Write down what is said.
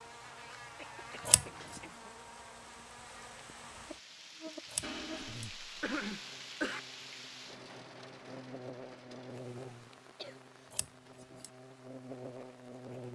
(no speech)